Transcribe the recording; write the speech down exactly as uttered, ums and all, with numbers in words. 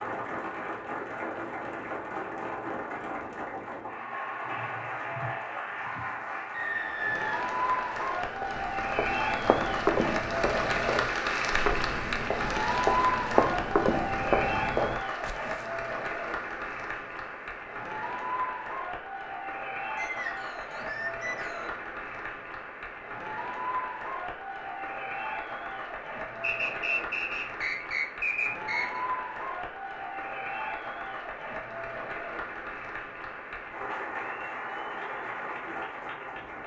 (no speech)